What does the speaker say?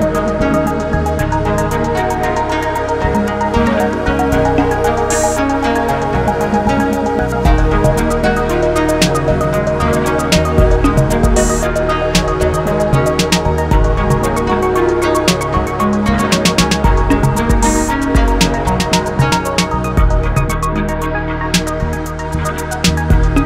(no speech)